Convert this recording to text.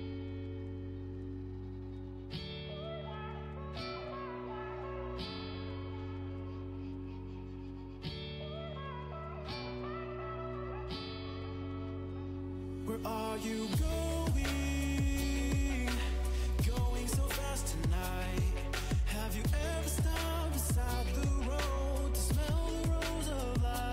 Where are you going? Going so fast tonight. Have you ever stopped beside the road to smell the rose of life?